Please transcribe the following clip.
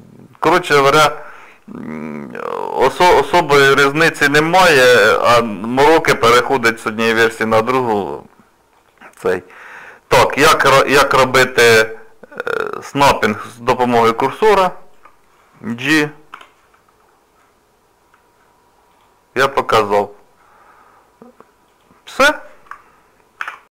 Коротше говоря, особої різниці немає, а мороки переходять з однієї версії на другу. Так, як робити снапінг з допомогою курсора G. Я показав. Все.